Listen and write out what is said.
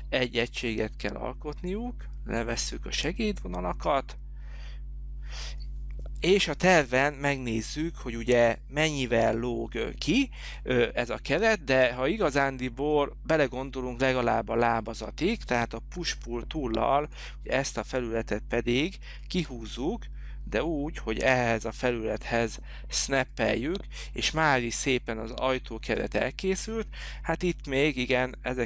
egy egységet kell alkotniuk, levesszük a segédvonalakat, és a terven megnézzük, hogy ugye mennyivel lóg ki ez a keret, de ha igazándiból belegondolunk legalább a lábazatig, tehát a push-pull tool-lal ezt a felületet pedig kihúzzuk, de úgy, hogy ehhez a felülethez snappeljük, és már is szépen az ajtókeret elkészült. Hát itt még igen, ezek